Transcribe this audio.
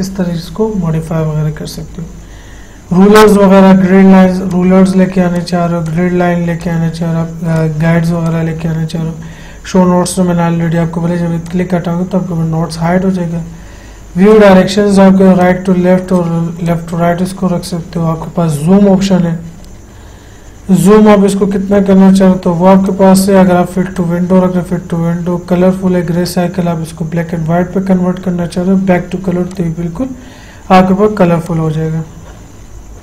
इस तरह इसको मॉडिफाई वगैरह कर सकते हो। रूलर्स वगैरह, ग्रिड लाइन्स, रूलर्स लेके आने चाह रहे हो, ग्रिड लाइन लेके आने चाह रहे हो, गाइड्स वगैरह लेके आने चाह रहे हो। शो नोट्स तो मैंने ऑलरेडी आपको बोला, जब क्लिक हटाऊंगा तो आपको नोट्स हाइड हो जाएगा। व्यू डायरेक्शंस आपके राइट टू लेफ्ट और लेफ्ट टू राइट इसको रख सकते हो। आपके पास जूम ऑप्शन है, जूम आप इसको कितना करना चाहो तो वो आपके पास है। अगर आप फिट टू विंडो रख रहे, फिट टू विंडो, कलरफुल है, ग्रे साइकिल, आप इसको ब्लैक एंड व्हाइट पे कन्वर्ट करना चाह रहे हो, बैक टू कलर, तो ये बिल्कुल आपके पास कलरफुल हो जाएगा।